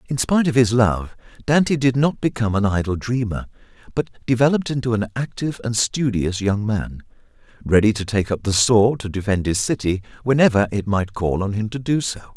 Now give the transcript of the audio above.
In spite of his love, Dante did not become an idle dreamer, but developed into an active and studious young man, ready to take up the sword to defend his city whenever it might call on him to do so.